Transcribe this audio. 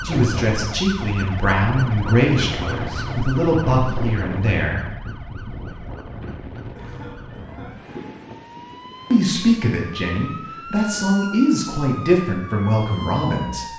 She was dressed chiefly in brown and grayish colors, with a little buff here and there. You speak of it, Jenny. That song is quite different from Welcome Robin's.